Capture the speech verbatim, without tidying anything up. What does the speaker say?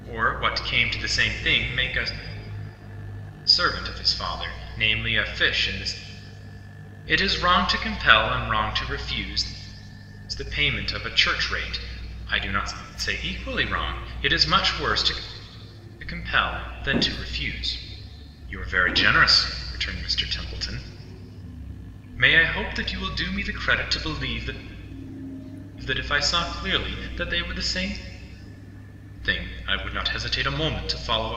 or what came to the same thing, make a servant of his father, namely a fish in this. It is wrong to compel and wrong to refuse the payment of a church rate. I do not say equally wrong. It is much worse to compel than to refuse. You are very generous, returned Mister Templeton. May I hope that you will do me the credit to believe that, that if I saw clearly that they were the same thing, I would not hesitate a moment to follow